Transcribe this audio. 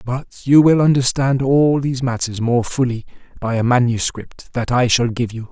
But you will understand all these matters more fully by a manuscript that I shall give you.